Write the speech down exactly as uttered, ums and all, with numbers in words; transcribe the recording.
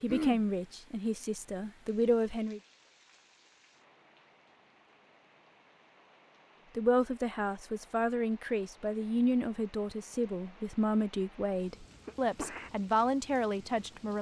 He became rich, and his sister, the widow of Henry. The wealth of the house was further increased by the union of her daughter Sybil with Marmaduke Wade. Lips had voluntarily touched Marilla.